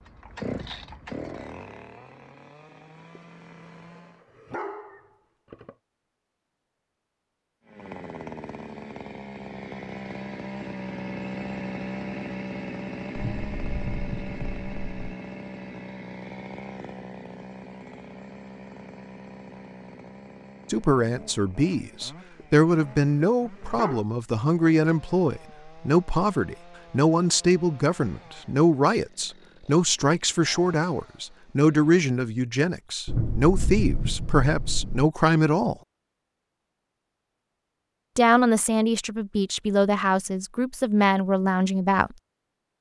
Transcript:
Super ants or bees, there would have been no problem of the hungry and unemployed, no poverty, no unstable government, no riots, no strikes for short hours, no derision of eugenics, no thieves, perhaps no crime at all. Down on the sandy strip of beach below the houses, groups of men were lounging about.